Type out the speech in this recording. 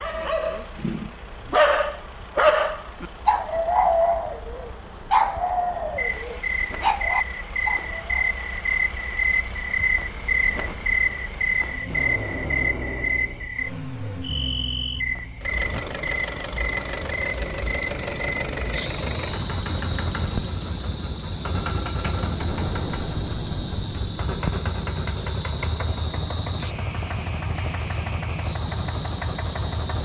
(no speech)